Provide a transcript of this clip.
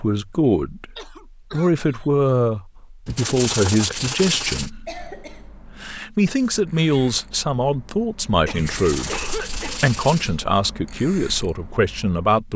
was good, or if it were, if also his digestion. Methinks at meals some odd thoughts might intrude, and conscience ask a curious sort of question about